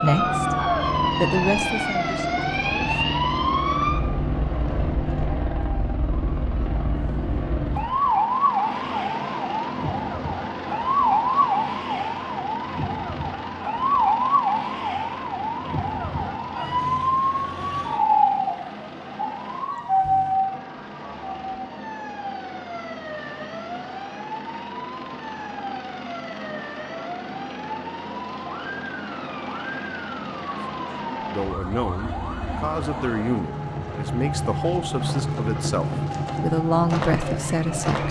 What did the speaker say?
Next, that the restless ambition though unknown, cause of their union, as makes the whole subsist of itself. With a long breath of satisfaction.